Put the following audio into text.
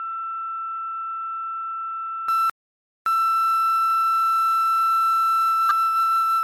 (no speech)